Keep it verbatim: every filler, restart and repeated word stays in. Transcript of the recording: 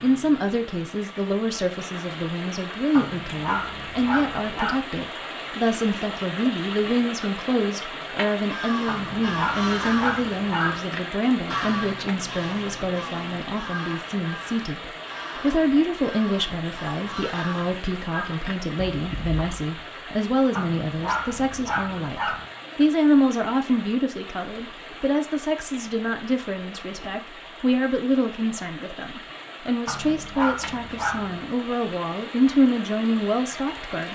In some other cases, the lower surfaces of the wings are brilliantly colored and yet are protected. Thus in Thecla rubi the wings, when closed, are of an emerald green and resemble the young leaves of the bramble on which in spring this butterfly may often be seen seated. With our beautiful English butterflies, the admiral, peacock, and painted lady (Vanessae), as well as many others, the sexes are alike. These animals are often beautifully colored, but as the sexes do not differ in this respect, we are but little concerned with them, and was traced by its track of slime over a wall into an adjoining well-stocked garden.